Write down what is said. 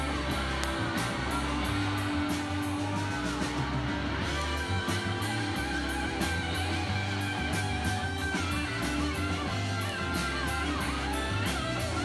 (no speech)